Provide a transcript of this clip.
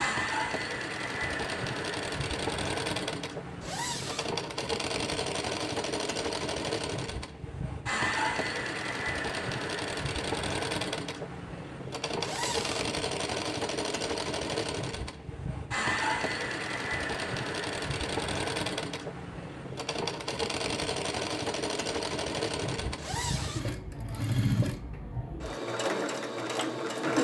(no speech)